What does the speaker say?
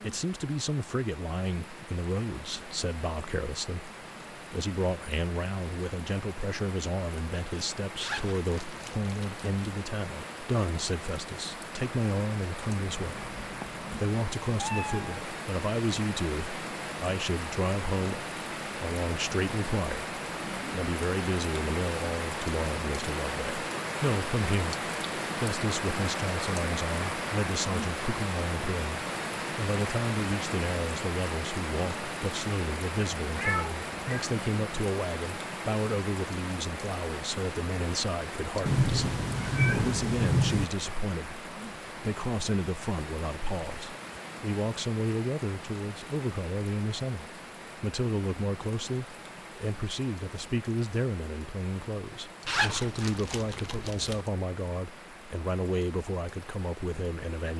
"It seems to be some frigate lying in the roads," said Bob carelessly, as he brought Anne round with a gentle pressure of his arm and bent his steps toward the homeward end of the town. "Done," said Festus. "Take my arm and come this way." They walked across to the footway, but if I was you two, I should drive home along Straight and Quiet. I'll be very busy in the mill all tomorrow, Mr. Loveday. "No, come here." Festus, with Miss Johnson on his arm, led the sergeant quickly along the trail, and by the time they reached the narrows, the rebels, who walked but slowly, were visible in front of them. Next they came up to a wagon, bowered over with leaves and flowers so that the men inside could hardly see. Once again, she was disappointed. They crossed into the front without a pause. "We walked some way together towards Overcombe early in the summer." Matilda looked more closely and perceived that the speaker was Derriman in plain clothes. "Insulted me before I could put myself on my guard, and ran away before I could come up with him and avenge